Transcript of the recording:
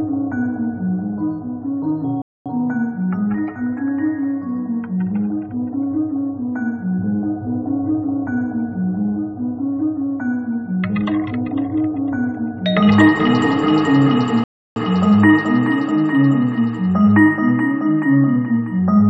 (no speech)